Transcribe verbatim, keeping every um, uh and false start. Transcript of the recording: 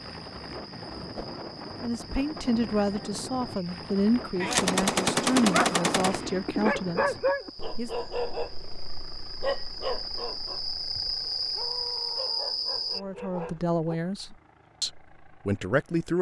and his paint tended rather to soften than increase the natural sternness of his austere countenance. He's orator of the Delawares went directly through